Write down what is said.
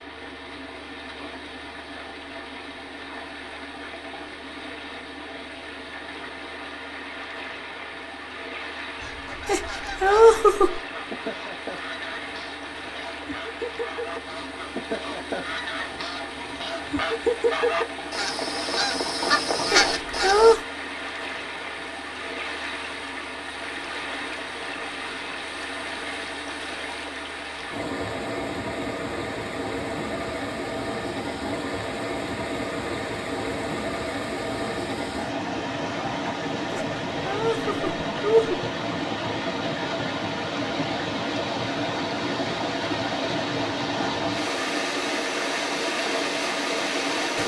(no speech)